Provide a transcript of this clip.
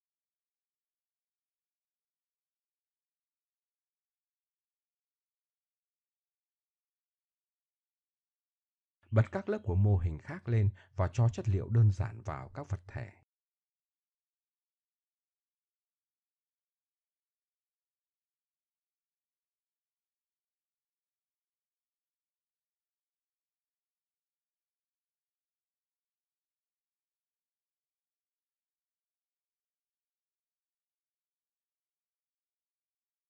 Bật các lớp của mô hình khác lên và cho chất liệu đơn giản vào các vật thể.